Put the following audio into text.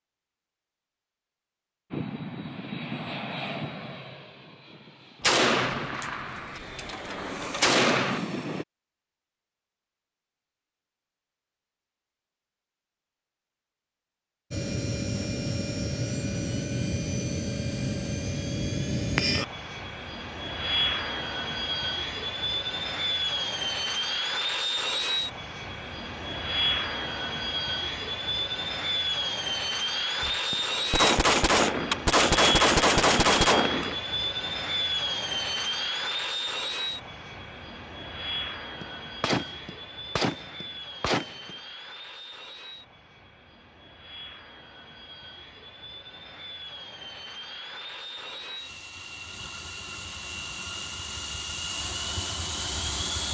(no speech)